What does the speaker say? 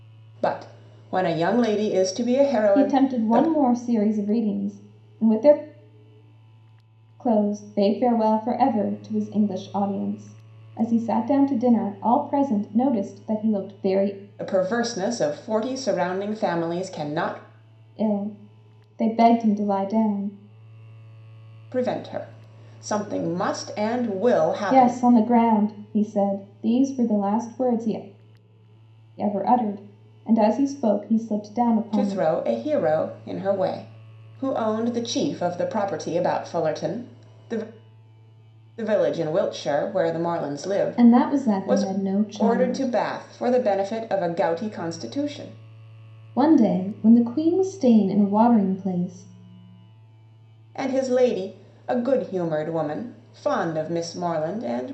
But when a young lady is to be a heroine... He attempted one more series of readings, and with their close, bade farewell forever to his English audience. As he sat down to dinner, all present noticed that he looked very... The perverseness of 40 surrounding families cannot... ill. They begged him to lie down. Prevent her. Something must and will happen. Yes, on the ground, he said. These were the last words he ever uttered, and as he spoke he slipped down upon... To throw a hero in her way, who owned the chief of the property about Fullerton, the village in Wiltshire where the Morlands lived, and that was that they had no child. Ordered to Bath for the benefit of a gouty constitution. One day, when the Queen was staying in a watering place, and his lady, a good-humoured woman, fond of Miss Morland and